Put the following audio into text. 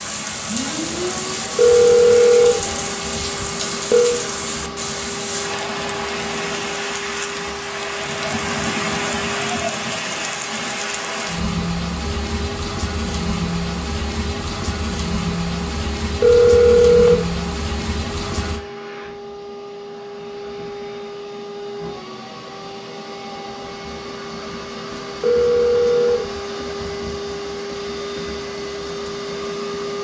(no speech)